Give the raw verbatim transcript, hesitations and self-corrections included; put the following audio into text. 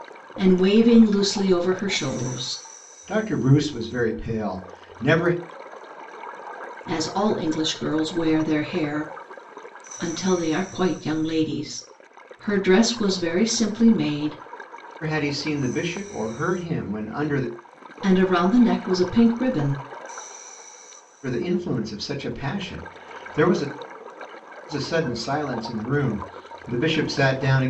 and waving loosely over her shoulders. Doctor Bruce was very pale. Never, as all English girls wear their hair until they are quite young ladies. Her dress was very simply made. Never had he seen the bishop or heard him when under the... And around the neck was a pink ribbon. For the influence of such a passion, there was a, there was a sudden silence in the room. The bishop sat down